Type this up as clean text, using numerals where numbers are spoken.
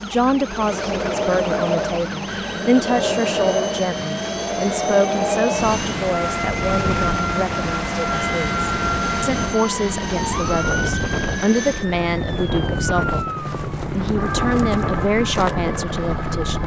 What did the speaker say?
John deposited his burden on the table, then touched her shoulder gently, and spoke in so soft a voice that one would not have recognized it as his. He sent forces against the rebels, under the command of the Duke of Suffolk, and he returned them a very sharp answer to their petition.